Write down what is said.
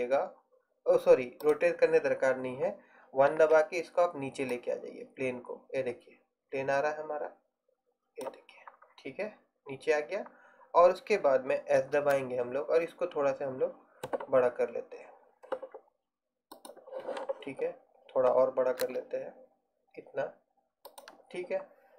Rotate करने दरकार नहीं है, 1 दबा के इसको आप नीचे लेके आ जाइए प्लेन को। ये देखिए प्लेन आ रहा है हमारा, ये देखिए, ठीक है, नीचे आ गया। और उसके बाद में S दबाएंगे हम लोग और इसको थोड़ा सा हम लोग बड़ा कर लेते हैं, ठीक है, थोड़ा और बड़ा कर लेते हैं, इतना, ठीक है।